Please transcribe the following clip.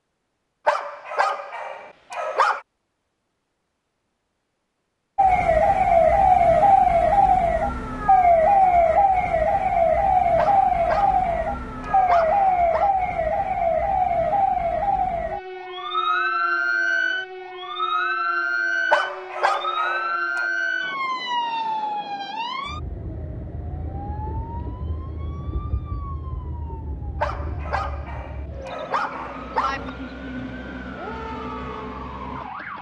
(no speech)